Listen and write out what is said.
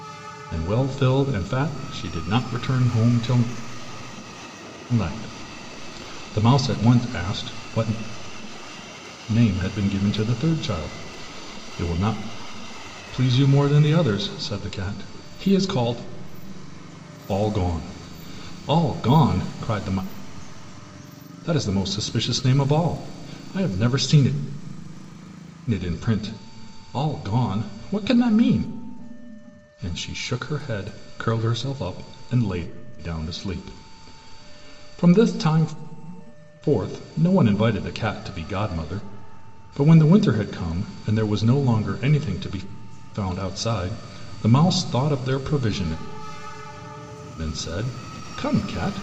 and well filled and fat, she did not return home till night. The mouse at once asked what name had been given to the third child. "It will not please you more than the others," said the cat. "He is called All Gone." "All Gone!" cried the mouse. "That is the most suspicious name of all. I have never seen it in print. All Gone? What can that mean?" And she shook her head, curled herself up, and lay down to sleep. From this time forth, no one invited the cat to be godmother. But when the winter had come, and there was no longer anything to be found outside, the mouse thought of their provision and said, "Come, cat,